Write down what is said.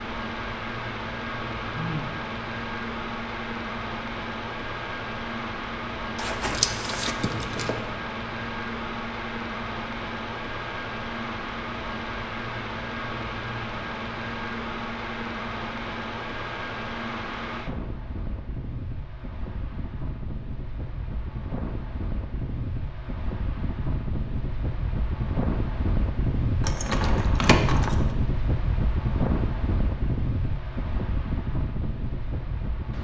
(no speech)